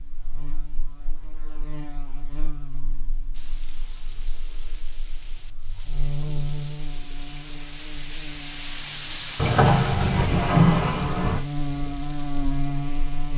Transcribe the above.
(no speech)